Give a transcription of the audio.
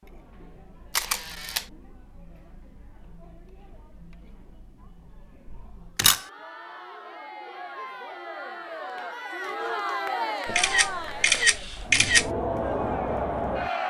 (no speech)